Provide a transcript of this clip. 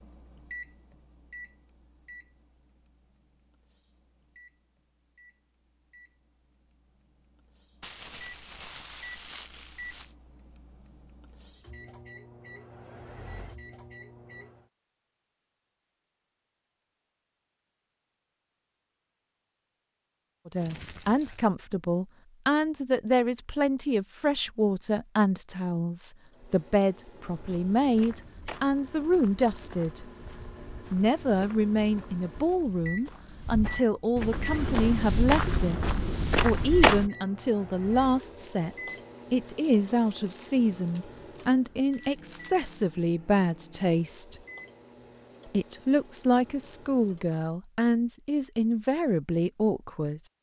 And comfortable, and that there is plenty of fresh water and towels, the bed properly made, and the room dusted. Never remain in a ballroom until all the company have left it, or even until the last set. It is out of season and in excessively bad taste. It looks like a schoolgirl and is invariably awkward.